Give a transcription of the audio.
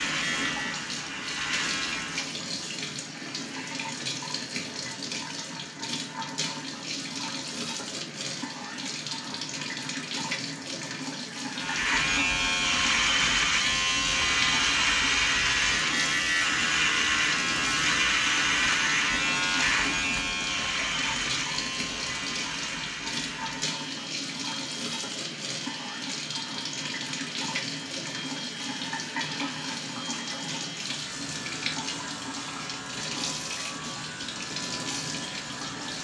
(no speech)